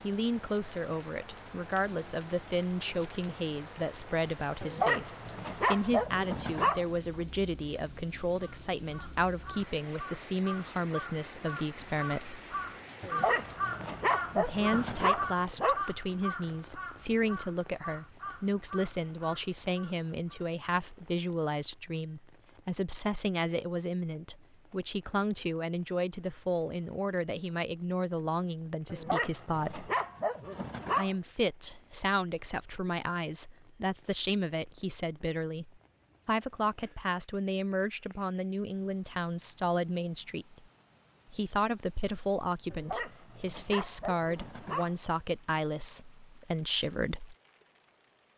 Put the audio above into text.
He leaned closer over it, regardless of the thin, choking haze that spread about his face. In his attitude, there was a rigidity of controlled excitement out of keeping with the seeming harmlessness of the experiment. With hands tight clasped between his knees, fearing to look at her, Nooks listened while she sang him into a half-visualized dream, as obsessing as it was imminent, which he clung to and enjoyed to the full in order that he might ignore the longing than to speak his thought. "I am fit, sound except for my eyes. That's the shame of it," he said bitterly. 5 o'clock had passed when they emerged upon the New England town's stolid main street. He thought of the pitiful occupant, his face scarred, one socket eyeless, and shivered.